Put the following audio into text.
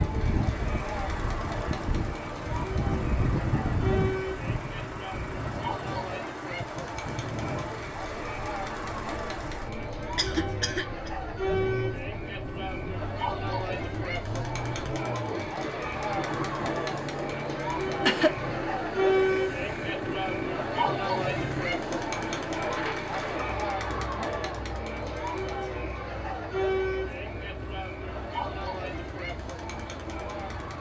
(no speech)